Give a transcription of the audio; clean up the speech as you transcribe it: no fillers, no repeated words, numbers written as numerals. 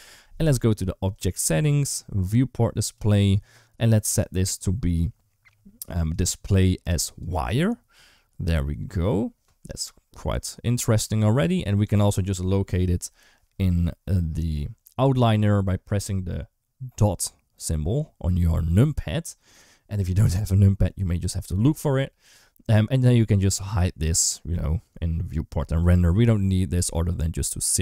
And let's go to the object settings, viewport display, and let's set this to be display as wire. There we go. That's quite interesting already. And we can also just locate it in the outliner by pressing the dot symbol on your numpad. And if you don't have a numpad, you may just have to look for it. And then you can just hide this, you know, in viewport and render. We don't need this other than just to